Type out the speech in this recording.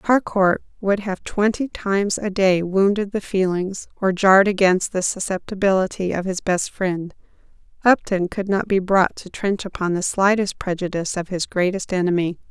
Harcourt would have 20 times a day wounded the feelings or jarred against the susceptibility of his best friend. Upton could not be brought to trench upon the slightest prejudice of his greatest enemy.